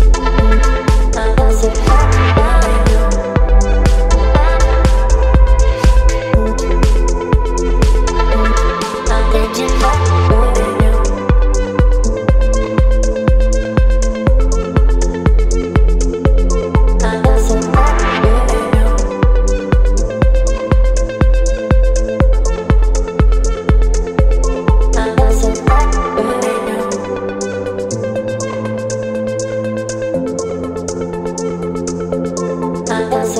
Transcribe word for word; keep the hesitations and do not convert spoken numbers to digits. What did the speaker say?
(no speech)